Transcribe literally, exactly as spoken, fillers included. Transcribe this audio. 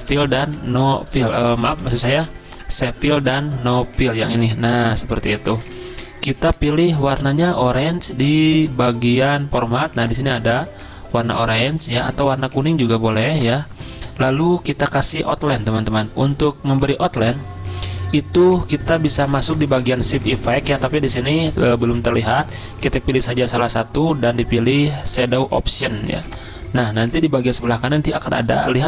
fill dan no fill. Uh, maaf maksud saya save fill dan no fill yang ini. Nah seperti itu. Kita pilih warnanya orange di bagian format. Nah di sini ada warna orange ya, atau warna kuning juga boleh ya. Lalu kita kasih outline teman-teman. Untuk memberi outline itu kita bisa masuk di bagian shift effect ya, tapi di sini e, belum terlihat. Kita pilih saja salah satu dan dipilih shadow option ya. Nah nanti di bagian sebelah kanan nanti akan ada, lihat